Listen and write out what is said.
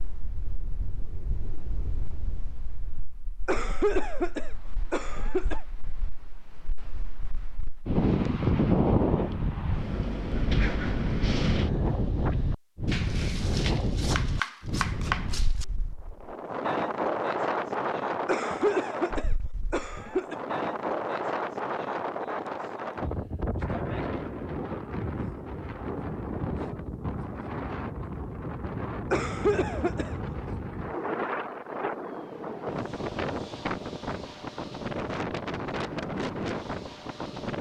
(no speech)